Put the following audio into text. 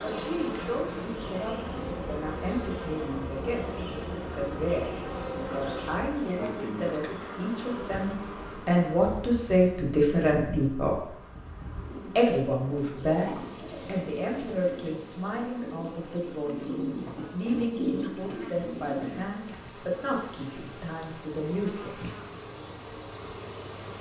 Please don't interrupt me when I'm entertaining the guests, said Bear, because I know the Something interest each of them and what to say to different people. Everyone moved back, and the emperor came smiling out of the drawing room, leading his hostess by the hand, but not keeping time to the music.